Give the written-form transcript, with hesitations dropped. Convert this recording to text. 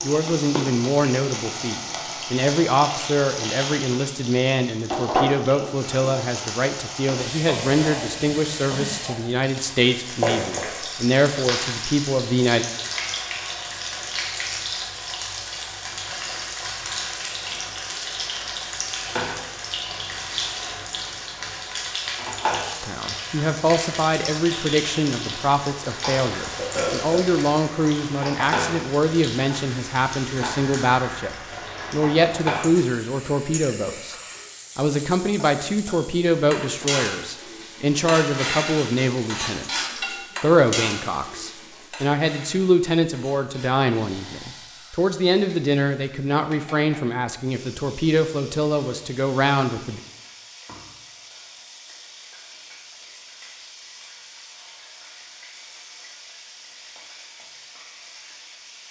Yours was an even more notable feat, and every officer and every enlisted man in the torpedo boat flotilla has the right to feel that he has rendered distinguished service to the United States Navy, and therefore to the people of the United States. You have falsified every prediction of the prophets of failure. In all your long cruise, not an accident worthy of mention has happened to a single battleship, nor yet to the cruisers or torpedo boats. I was accompanied by 2 torpedo boat destroyers, in charge of a couple of naval lieutenants, thorough gamecocks, and I had the 2 lieutenants aboard to dine one evening. Towards the end of the dinner, they could not refrain from asking if the torpedo flotilla was to go round with the